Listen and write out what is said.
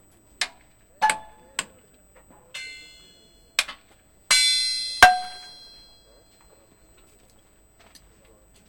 (no speech)